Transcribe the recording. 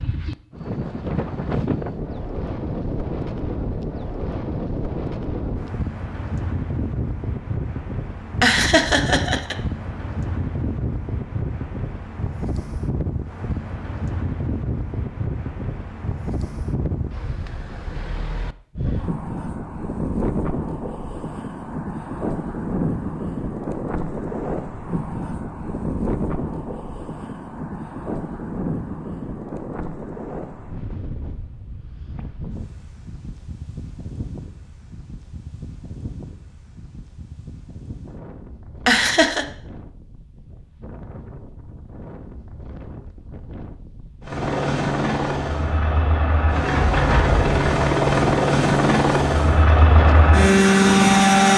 (no speech)